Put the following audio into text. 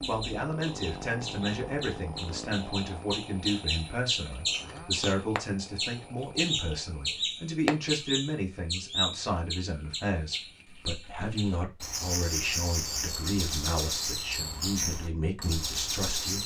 While the alimentive tends to measure everything from the standpoint of what it can do for him personally, the cerebral tends to think more impersonally and to be interested in many things outside of his own affairs. But have you not already shown a degree of malice that should reasonably make me distrust you?